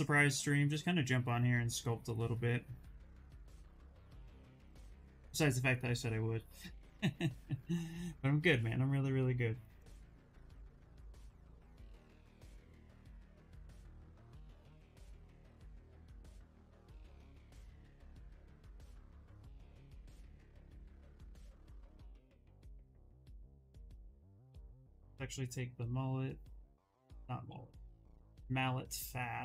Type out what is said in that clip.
surprise stream, just kind of jump on here and sculpt a little bit. Besides the fact that I said I would. But I'm good, man. I'm really, really good. Actually take the mallet fast.